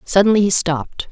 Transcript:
Suddenly he stopped.